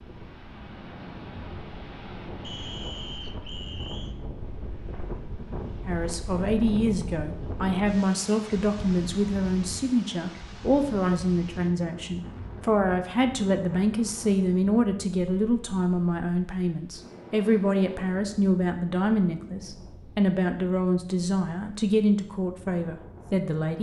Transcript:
Paris of 80 years ago. I have myself the documents with her own signature authorising the transaction, for I've had to let the bankers see them in order to get a little time on my own payments. Everybody at Paris knew about the diamond necklace and about de Rohan's desire to get into court favour, said the lady.